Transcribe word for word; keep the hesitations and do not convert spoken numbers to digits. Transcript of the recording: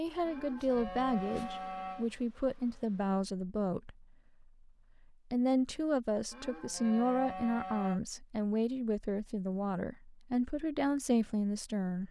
We had a good deal of baggage, which we put into the bows of the boat. And then two of us took the Signora in our arms and waded with her through the water, and put her down safely in the stern.